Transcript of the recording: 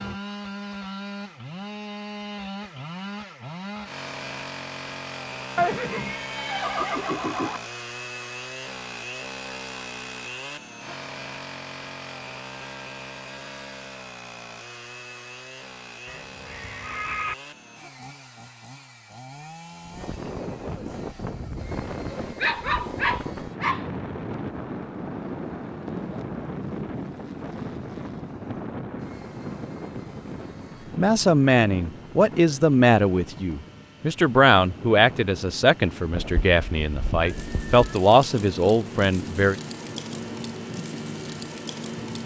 Massa Manning, what is the matter with you? Mr. Brown, who acted as a second for Mr. Gaffney in the fight, felt the loss of his old friend very